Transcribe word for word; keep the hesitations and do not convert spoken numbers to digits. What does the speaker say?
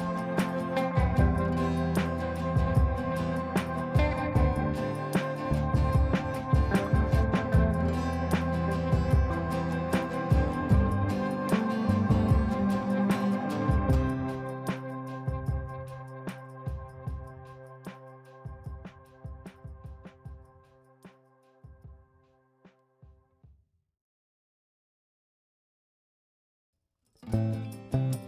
(no speech)